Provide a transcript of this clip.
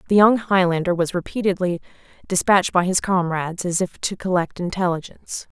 The young Highlander was repeatedly dispatched by his comrades as if to collect intelligence.